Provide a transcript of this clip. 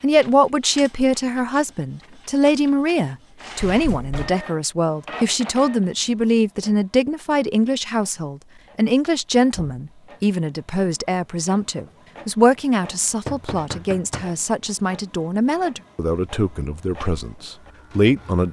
And yet what would she appear to her husband, to Lady Maria, to anyone in the decorous world, if she told them that she believed that in a dignified English household, an English gentleman, even a deposed heir presumptive, was working out a subtle plot against her such as might adorn a melodrama? Without a token of their presence. Late on a